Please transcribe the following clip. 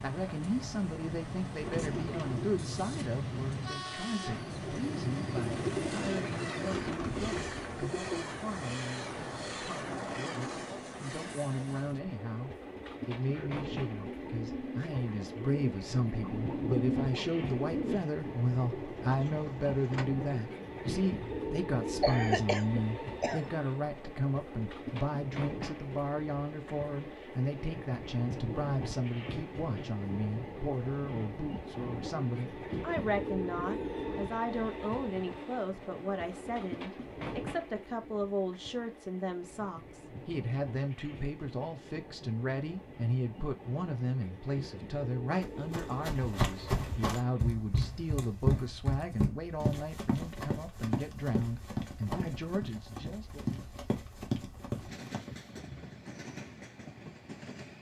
I reckon he's somebody they think they better be on the good side of, or they're trying to please him by hiring this local together and local farming and don't want him around anyhow. It made me shiver, because I ain't as brave as some people, but if I showed the white feather, well, I know better than do that. You see, they got spies on me. They've got a right to come up and buy drinks at the bar yonder for them, and they take that chance to bribe somebody to keep watch on me, Porter or Boots or somebody. I reckon not, as I don't own any clothes but what I set in, except a couple of old shirts and them socks. He had them 2 papers all fixed and ready, and he had put one of them in place of t'other right under our noses. He allowed we would steal the bogus swag and wait all night for him to come up and get drowned. And by George, it's just what